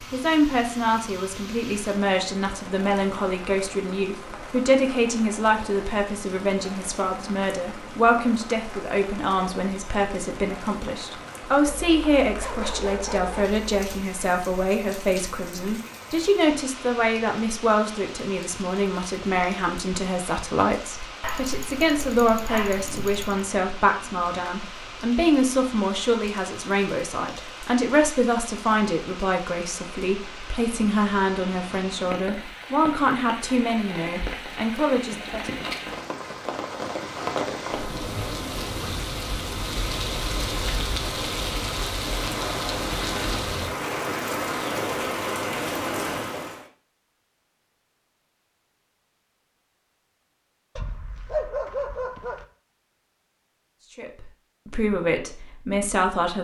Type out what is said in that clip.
His own personality was completely submerged in that of the melancholy, ghost-ridden youth, who, dedicating his life to the purpose of avenging his father's murder, welcomed death with open arms when his purpose had been accomplished. "Oh, see here," expostulated Elfrida, jerking herself away, her face crimson. "Did you notice the way that Miss Wells looked at me this morning?" muttered Mary Hampton to her satellites. "But it's against the law of progress to wish oneself back," smiled Anne, "and being a sophomore surely has its rainbow side." "And it rests with us to find it," replied Grace softly, placing her hand on her friend's shoulder. "One can't have too many, you know, and college is the better." Trip. Approve of it. Miss Southard